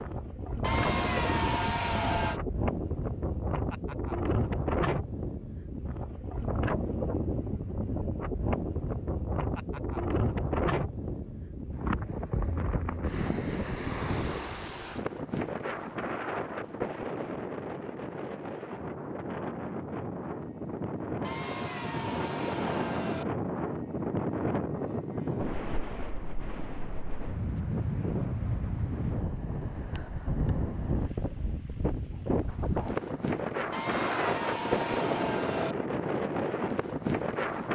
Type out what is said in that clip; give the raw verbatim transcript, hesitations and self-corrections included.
(no speech)